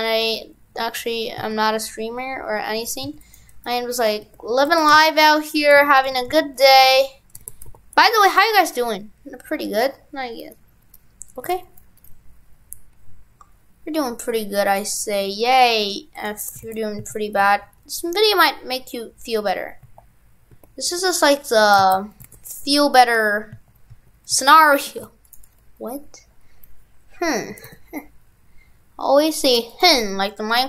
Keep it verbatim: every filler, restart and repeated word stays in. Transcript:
I actually am not a streamer or anything. I am just like living live out here, having a good day. By the way, how you guys doing? Pretty good. Not yet. Okay. You're doing pretty good, I say. Yay. If you're doing pretty bad, this video might make you feel better. This is just like the feel better scenario. What? Hmm. Always say hmm like the Minecraft.